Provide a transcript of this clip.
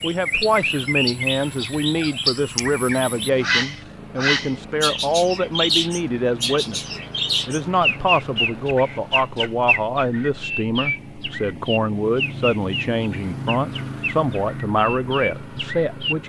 We have twice as many hands as we need for this river navigation, and we can spare all that may be needed as witness. It is not possible to go up the Ocklawaha in this steamer, said Cornwood, suddenly changing front, somewhat to my regret. Set, which